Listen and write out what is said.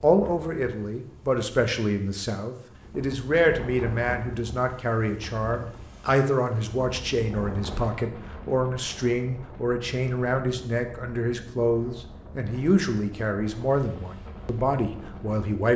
All over Italy, but especially in the South, it is rare to meet a man who does not carry a charm, either on his watch chain or in his pocket, or on a string or a chain around his neck under his clothes, and he usually carries more than one. The body, while he wipes